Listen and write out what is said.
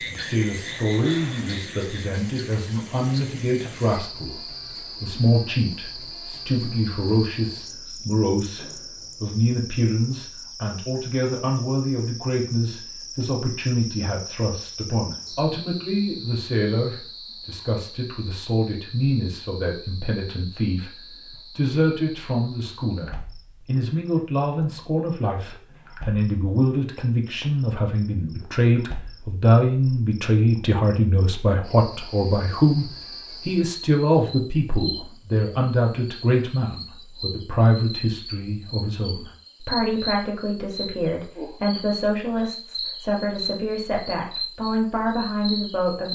Steele's story is represented as an unmitigated rascal, a small cheat, stupidly ferocious, morose, of mean appearance, and altogether unworthy of the greatness this opportunity had thrust upon him. Ultimately, the sailor, disgusted with the sordid meanness of that impenitent thief, deserted from the schooner. In his mingled love and scorn of life, and in the bewildered conviction of having been betrayed, of dying betrayed he hardly knows by what or by whom, he is still of the people, their undoubted great man, with a private history of his own. Party practically disappeared, and the Socialists suffered a severe setback, falling far behind the vote of